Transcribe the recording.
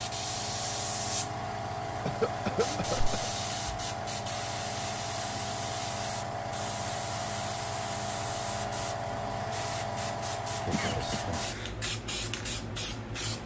Ridiculous.